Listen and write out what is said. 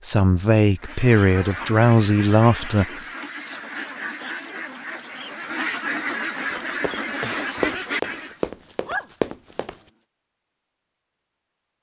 some vague period of drowsy laughter.